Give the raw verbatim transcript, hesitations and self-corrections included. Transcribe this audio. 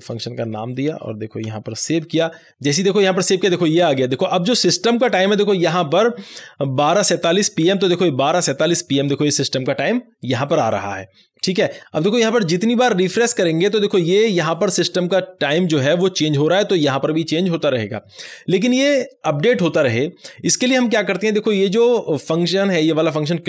Function का नाम दिया और देखो यहाँ पर सेव किया। जैसे देखो यहाँ पर सेव किया, देखो ये आ गया। देखो अब जो सिस्टम का टाइम है देखो यहाँ पर बारह सैंतालीस पी एम, तो देखो ये बारह सैंतालीस पी एम देखो ये सिस्टम का टाइम यहाँ पर आ रहा है। ठीक है, अब देखो यहाँ पर जितनी बार रिफ्रेश करेंगे तो देखो ये यहाँ पर सिस्टम का टाइम जो है वो चेंज हो रहा है, तो यहाँ पर भी चेंज होता रहेगा। लेकिन ये अपडेट होता रहे इसके लिए हम क्या करते हैं, देखो ये जो फंक्शन है, ये वाला फंक्शन